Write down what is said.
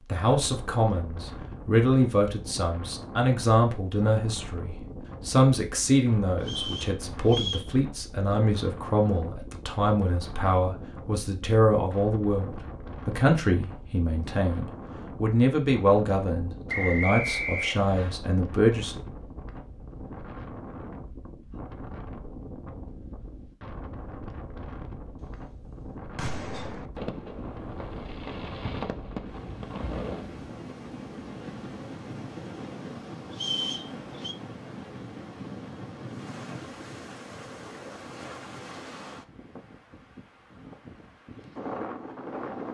The House of Commons readily voted sums unexampled in our history, sums exceeding those which had supported the fleets and armies of Cromwell at the time when his power was the terror of all the world. The country, he maintained, would never be well governed till the knights of shires and the burgesses